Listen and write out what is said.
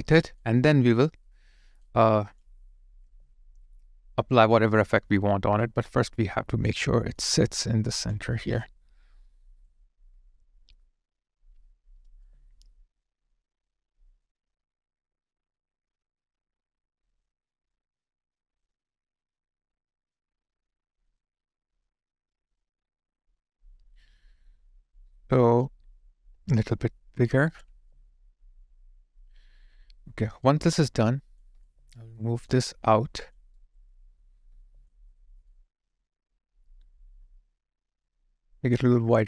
it, and then we will apply whatever effect we want on it. But first we have to make sure it sits in the center here. So a little bit bigger. Okay, once this is done, I'll move this out. Make it a little wider.